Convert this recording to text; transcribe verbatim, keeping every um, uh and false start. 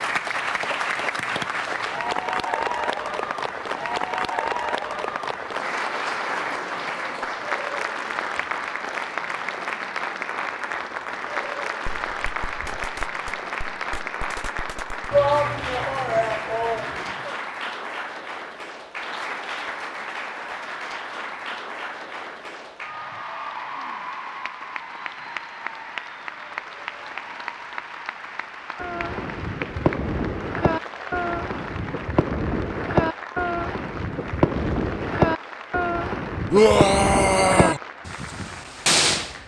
Whoa!